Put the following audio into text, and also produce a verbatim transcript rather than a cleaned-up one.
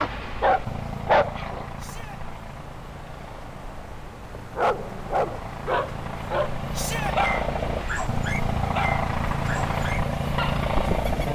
(no speech)